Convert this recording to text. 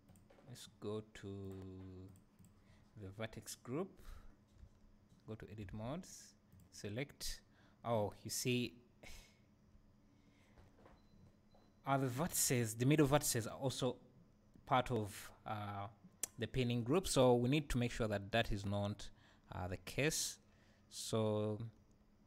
Let's go to the vertex group, go to edit modes, select. Oh, you see, the vertices, the middle vertices are also part of the pinning group, so we need to make sure that that is not the case. So